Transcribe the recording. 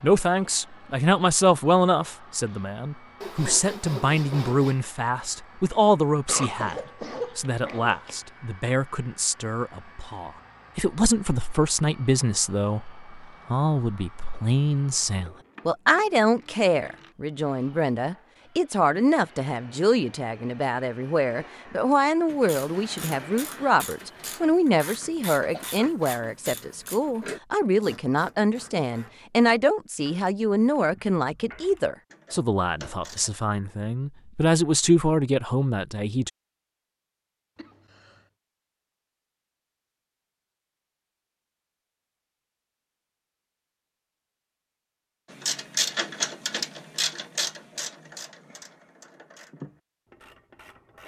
"No thanks, I can help myself well enough," said the man, who set to binding Bruin fast with all the ropes he had, so that at last the bear couldn't stir a paw. If it wasn't for the first night business, though, all would be plain sailing. "Well, I don't care," rejoined Brenda. "It's hard enough to have Julia tagging about everywhere, but why in the world we should have Ruth Roberts when we never see her anywhere except at school, I really cannot understand, and I don't see how you and Nora can like it either." So the lad thought this a fine thing, but as it was too far to get home that day, he